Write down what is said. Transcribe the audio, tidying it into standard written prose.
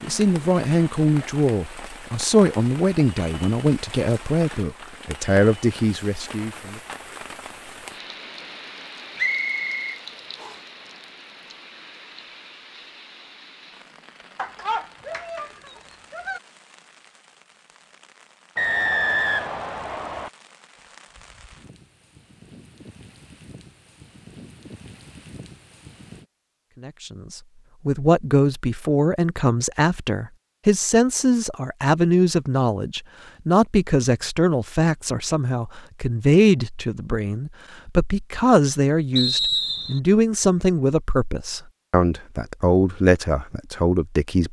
It's in the right hand corner drawer. I saw it on the wedding day when I went to get her prayer book. A tale of Dickie's rescue from the... Connections with what goes before and comes after. His senses are avenues of knowledge, not because external facts are somehow conveyed to the brain, but because they are used in doing something with a purpose. Found that old letter that told of Dickie's